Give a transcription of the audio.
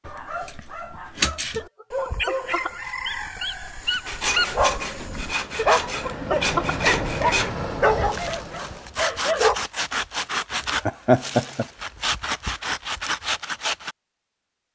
(no speech)